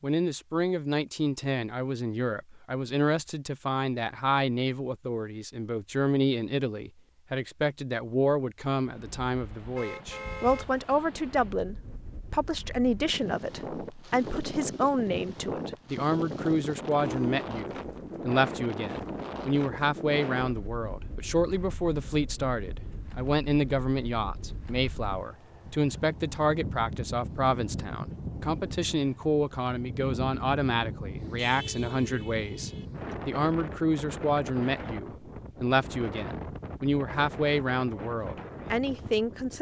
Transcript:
When in the spring of 1910 I was in Europe, I was interested to find that high naval authorities in both Germany and Italy had expected that war would come at the time of the voyage. Walt went over to Dublin, published an edition of it, and put his own name to it. The armored cruiser squadron met you and left you again when you were halfway around the world. But shortly before the fleet started, I went in the government yacht, Mayflower, to inspect the target practice off Provincetown. Competition in coal economy goes on automatically, reacts in 100 ways. The armored cruiser squadron met you and left you again when you were halfway around the world. Anything considered